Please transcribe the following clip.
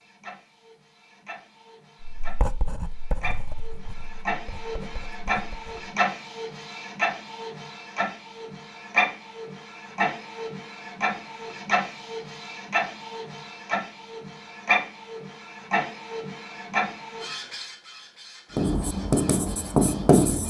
(no speech)